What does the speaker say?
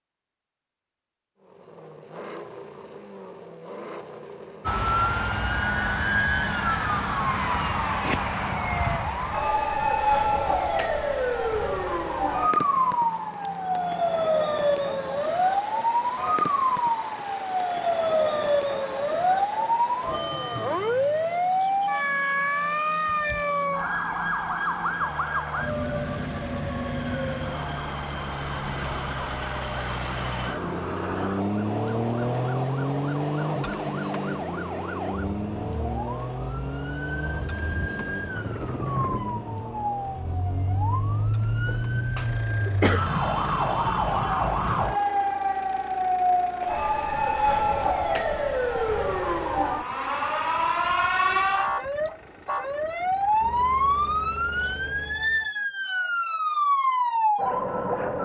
(no speech)